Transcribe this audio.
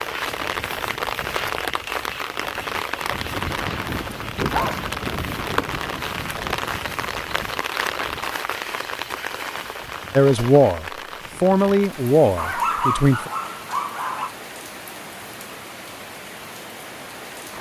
There is war, formally war, between